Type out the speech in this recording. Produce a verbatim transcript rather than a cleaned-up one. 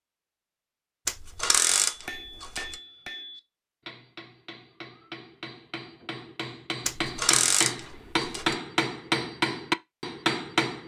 (no speech)